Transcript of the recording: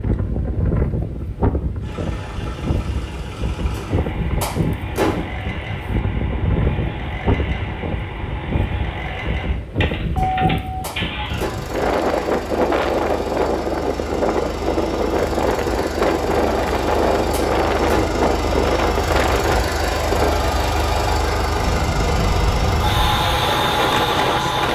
(no speech)